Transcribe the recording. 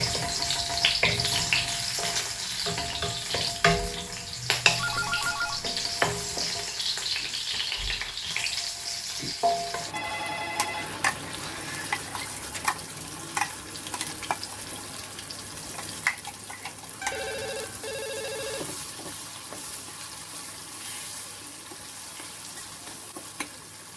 (no speech)